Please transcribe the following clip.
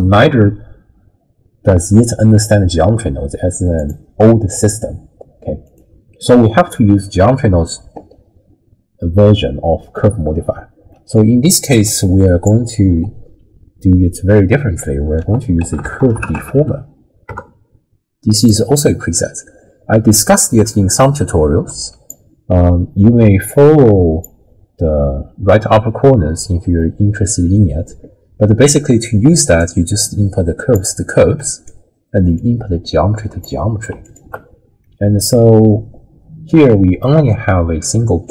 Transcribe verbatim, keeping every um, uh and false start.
neither does it understand geometry nodes as an old system. Okay, so we have to use geometry nodes version of curve modifier. So in this case, we are going to do it very differently. We're going to use a curve deformer. This is also a preset. I discussed it in some tutorials. Um, you may follow the right upper corners if you're interested in it. But basically, to use that, you just input the curves to curves, and you input the geometry to geometry. And so here we only have a single